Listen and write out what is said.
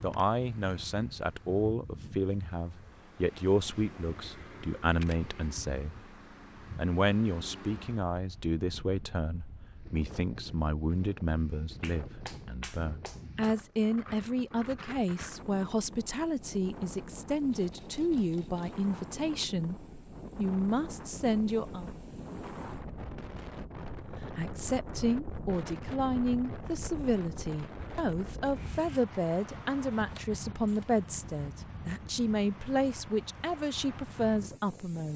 Though I no sense at all of feeling have, Yet your sweet looks do animate and save; And when your speaking eyes do this way turn, Methinks my wounded members live and burn. As in every other case where hospitality is extended to you by invitation, you must send your answer, accepting or declining the civility, both a feather bed and a mattress upon the bedstead, that she may place whichever she prefers uppermost.